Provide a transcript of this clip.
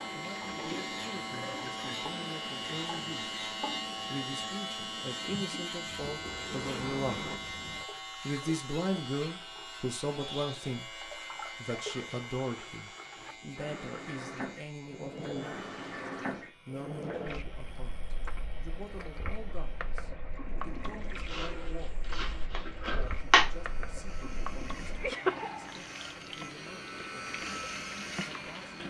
As innocent of thought as of the love, with this blind girl who saw but one thing, that she adored him. Better is the enemy of good, murmured all apart, the bottom of all darkness, the dawn is the right walk, but he could just perceive it from his